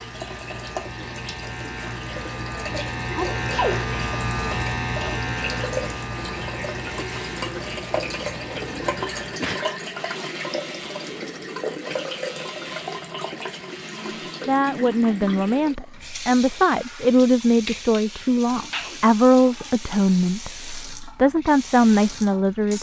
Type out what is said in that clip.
That wouldn't have been romantic. And besides, it would have made the story too long. Averil's Atonement. Doesn't that sound nice and alliterative?